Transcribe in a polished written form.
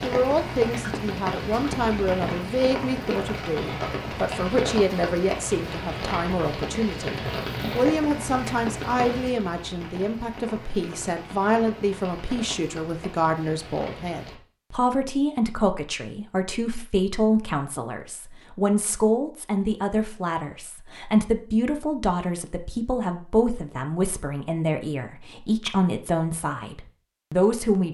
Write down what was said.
They were all things that he had at one time or another vaguely thought of doing, but for which he had never yet seemed to have time or opportunity. William had sometimes idly imagined the impact of a pea sent violently from a pea shooter with the gardener's bald head. Poverty and coquetry are two fatal counselors. One scolds and the other flatters, and the beautiful daughters of the people have both of them whispering in their ear, each on its own side. Those whom we